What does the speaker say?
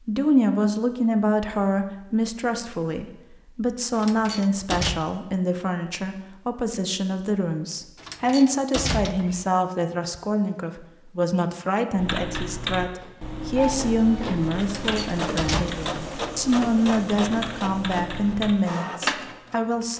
Dunya was looking about her mistrustfully, but saw nothing special in the furniture or position of the rooms. Having satisfied himself that Raskolnikov was not frightened at his threat, he assumed a mirthful and friendly way. "Semyon does not come back in 10 minutes. I will